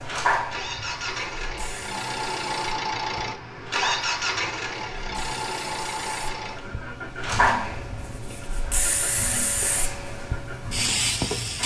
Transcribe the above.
(no speech)